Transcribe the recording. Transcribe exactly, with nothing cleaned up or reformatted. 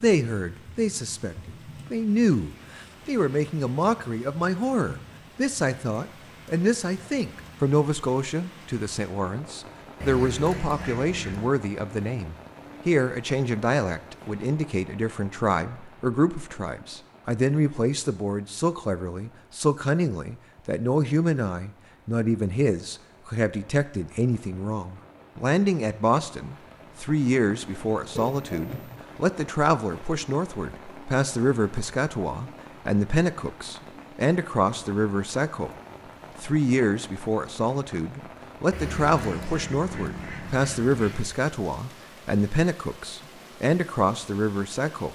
They heard, they suspected, they knew. They were making a mockery of my horror. This I thought, and this I think. From Nova Scotia to the Saint Lawrence, there was no population worthy of the name. Here, a change of dialect would indicate a different tribe or group of tribes. I then replaced the board so cleverly, so cunningly, that no human eye, not even his, could have detected anything wrong. Landing at Boston, three years before Solitude, let the traveler push northward, past the river Piscataqua and the Penacooks, and across the river Saco. Three years before Solitude, let the traveler push northward, past the river Piscataqua and the Penacooks, and across the river Saco.